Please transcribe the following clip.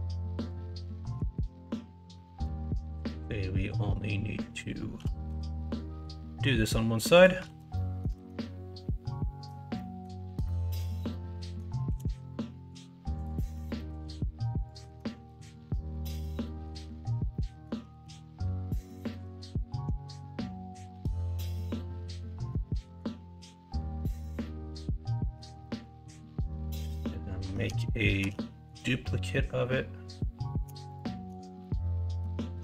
Okay, we only need to do this on one side. Make a duplicate of it.